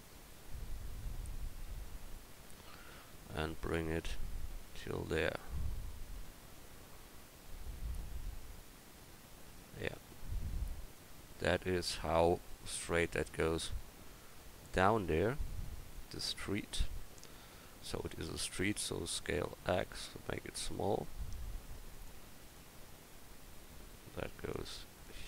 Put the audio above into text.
and bring it till there. Yeah, that is how straight that goes down there, the street. So it is a street, so scale X to make it small. That goes